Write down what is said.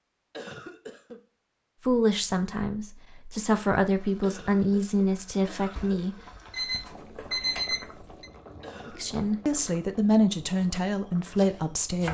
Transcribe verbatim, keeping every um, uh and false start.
Foolish sometimes, to suffer other people's uneasiness to affect me. Obviously that the manager turned tail and fled upstairs.